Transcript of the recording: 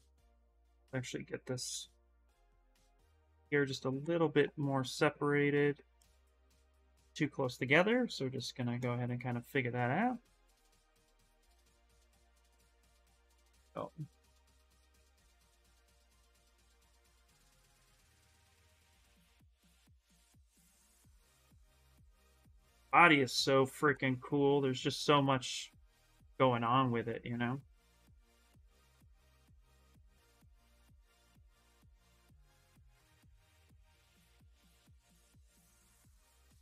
Actually get this here just a little bit more separated. Too close together, so just gonna go ahead and kind of figure that out. Oh. Body is so freaking cool. There's just so much going on with it, you know?